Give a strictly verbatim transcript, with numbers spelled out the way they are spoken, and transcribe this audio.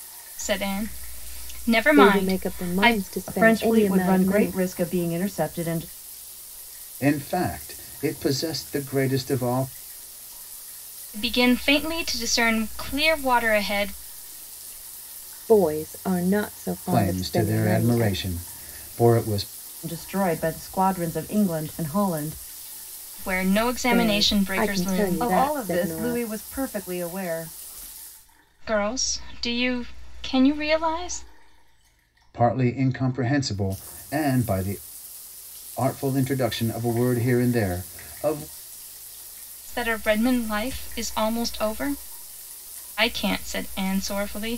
said Anne. Never mind. Make up their minds I, to spend a French fleet would run great risk of being intercepted and... In fact, it possessed the greatest of all... Begin faintly to discern clear water ahead. Boys are not so fond of spending to their admiration, for it was destroyed by the squadrons of England and Holland, where no examination breakers loom. Of all of this, Louis was perfectly aware. Girls, do you, can you realize? Partly incomprehensible, and by the artful introduction of a word here and there, of that a Redmond life is almost over? I can't, said Anne sorrowfully.